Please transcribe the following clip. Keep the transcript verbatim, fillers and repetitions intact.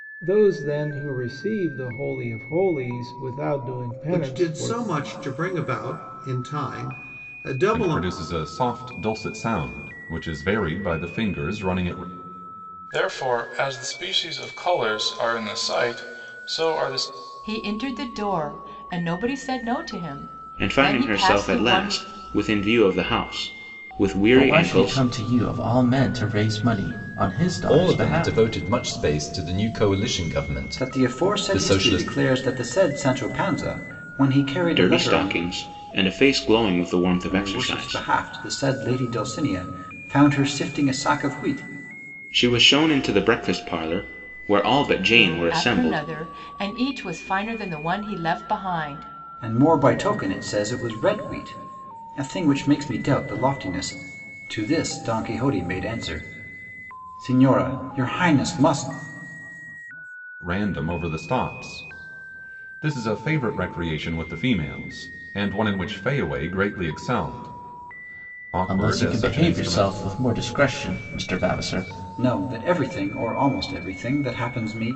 Those, then, who received the Holy of Holies without doing penance, which did so much to bring about, in time, a double... It produces a soft, dulcet sound, which is varied by the fingers running it. Therefore, as the species of colors are in the sight, so are the... He entered the door, and nobody said no to him. And finding herself at last within view of the house, with weary ankles... Why should he come to you of all men to raise money on his daughter's All of them behalf? Devoted much space to the new coalition government. That the aforesaid the history socialist... declares that the said Sancho Panza, when he carried dirty stockings and a face glowing with the warmth of exercise, behalf to the said Lady Dulcinea, found her sifting a sack of wheat. She was shown into the breakfast parlor, where all but Jane were assembled. After another, and each was finer than the one he left behind. And more by token it says it was red wheat, a thing which makes me doubt the loftiness. To this Don Quixote made answer, Señora, your highness must... Random over the stops. This is a favorite recreation with the females, and one in which Fayaway greatly excelled. Awkward Unless you can behave yourself with more discretion, Mister Vavasor. Know that everything, or almost everything, that happens me